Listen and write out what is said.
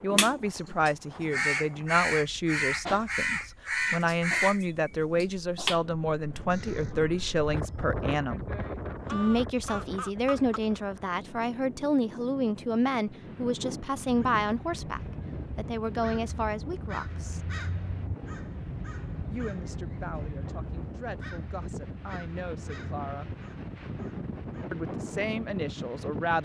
You will not be surprised to hear that they do not wear shoes or stockings when I inform you that their wages are seldom more than 20 or 30 shillings per annum. Make yourself easy. There is no danger of that, for I heard Tilney hallooing to a man who was just passing by on horseback, that they were going as far as Weak Rocks. You and Mr. Bowley are talking dreadful gossip, I know, said Clara. With the same initials, or rather